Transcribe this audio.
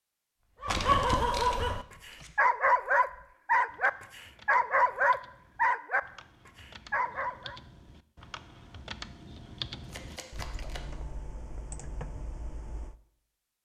(no speech)